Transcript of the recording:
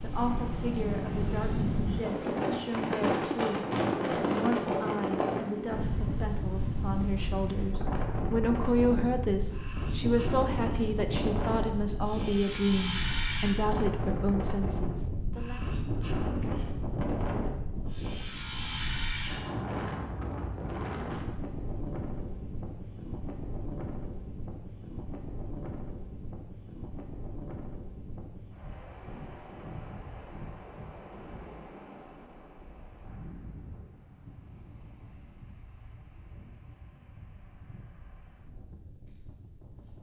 The awful figure of the darkness and death that shown there too, the mournful eyes and the dust of battles upon her shoulders. When O Koyo heard this, she was so happy that she thought it must all be a dream, and doubted her own senses.